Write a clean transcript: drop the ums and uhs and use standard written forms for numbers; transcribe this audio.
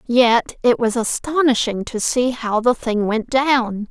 Yet it was astonishing to see how the thing went down.